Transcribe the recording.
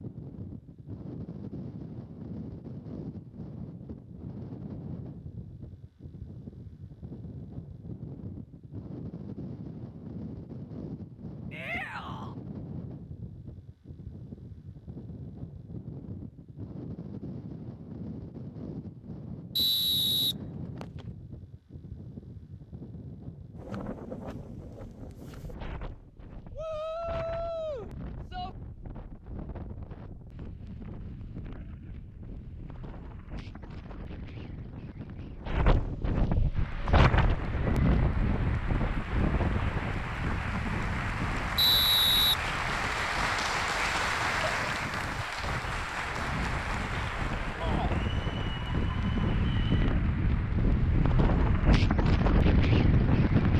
(no speech)